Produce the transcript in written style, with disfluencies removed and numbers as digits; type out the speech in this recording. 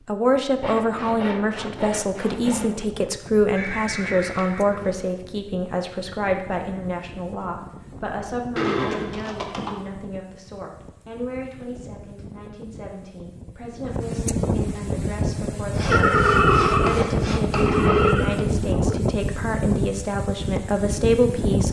A warship overhauling a merchant vessel could easily take its crew and passengers on board for safekeeping as prescribed by international law, but a submarine ordinarily could do nothing of the sort. January 22, 1917, President Wilson, in an address before the Congress, stated to be a duty of the United States to take part in the establishment of a stable peace